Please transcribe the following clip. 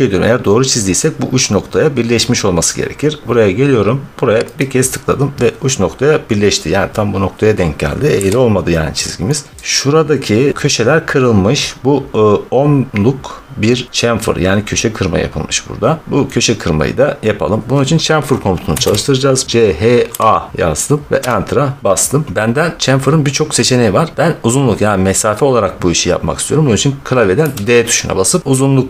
Eğer doğru çizdiysek bu uç noktaya birleşmiş olması gerekir. Buraya geliyorum. Buraya bir kez tıkladım ve uç noktaya birleşti. Yani tam bu noktaya denk geldi. Eğri olmadı yani çizgimiz. Şuradaki köşeler kırılmış. Bu 10'luk bir chamfer yani köşe kırma yapılmış burada. Bu köşe kırmayı da yapalım. Bunun için chamfer komutunu çalıştıracağız. CHA yazdım ve enter'a bastım. Benden chamfer'ın birçok seçeneği var. Ben uzunluk yani mesafe olarak bu işi yapmak istiyorum. Bunun için klavyeden D tuşuna basıp uzunluk